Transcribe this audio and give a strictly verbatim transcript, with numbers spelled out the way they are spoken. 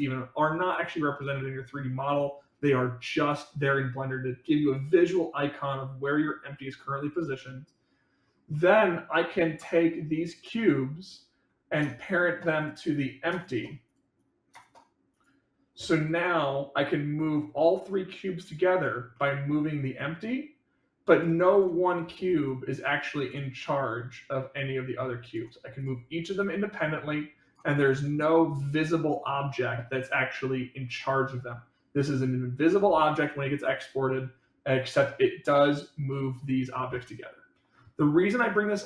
even are not actually represented in your three D model. They are just there in Blender to give you a visual icon of where your empty is currently positioned. Then I can take these cubes and parent them to the empty. So now I can move all three cubes together by moving the empty, but no one cube is actually in charge of any of the other cubes. I can move each of them independently, and there's no visible object that's actually in charge of them. This is an invisible object when it gets exported, except it does move these objects together. The reason I bring this